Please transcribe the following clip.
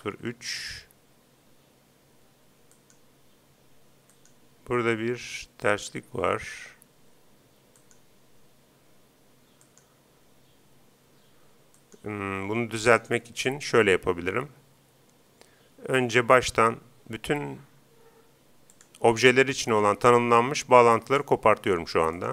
3. Burada bir terslik var. Bunu düzeltmek için şöyle yapabilirim. Önce baştan bütün objeler için olan tanımlanmış bağlantıları kopartıyorum şu anda.